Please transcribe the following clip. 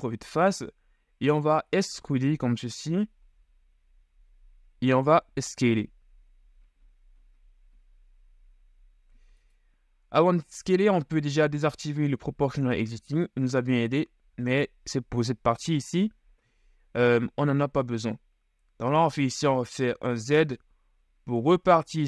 revue de face, et on va esculer comme ceci, et on va scaler. Avant de scaler, on peut déjà désactiver le proportional existing, il nous a bien aidé, mais c'est pour cette partie ici, on n'en a pas besoin. Donc là, on fait ici, on fait un Z pour repartir